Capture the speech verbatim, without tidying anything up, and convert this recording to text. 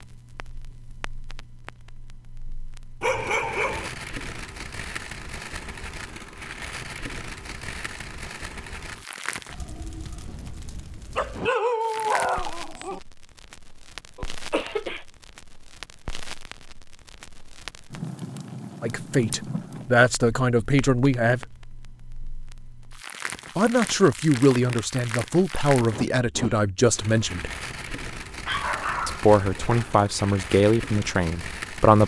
Like fate. That's the kind of patron we have. I'm not sure if you really understand the full power of the attitude I've just mentioned. Bore her twenty-five summers gaily from the train, but on the